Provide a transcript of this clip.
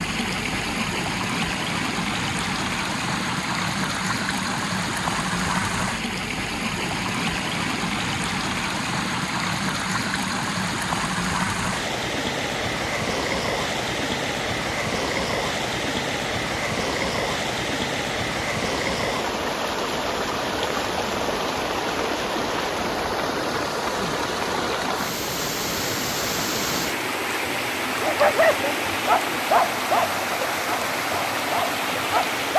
(no speech)